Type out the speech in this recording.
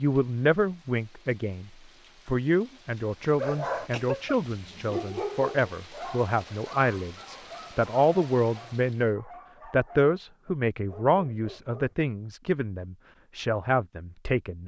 you will never wink again, for you and your children and your children's children forever will have no eyelids, that all the world may know that those who make a wrong use of the things given them shall have them taken